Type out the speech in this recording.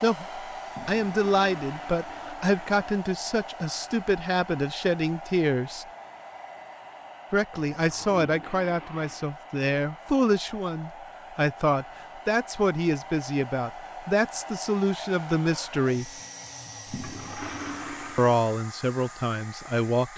"No, I am delighted, but I've got into such a stupid habit of shedding tears. Directly I saw it I cried out to myself, 'There, foolish one!' I thought, 'that's what he is busy about. That's the solution of the mystery.'" And several times I walked